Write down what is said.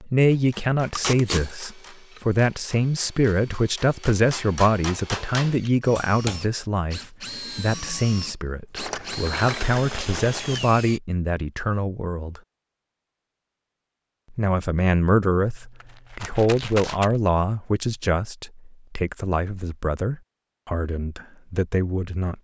Nay, ye cannot say this, for that same Spirit which doth possess your bodies at the time that ye go out of this life, that same Spirit will have power to possess your body in that eternal world. Now if a man murdereth, behold, will our law, which is just, take the life of his brother? Hardened, that they would not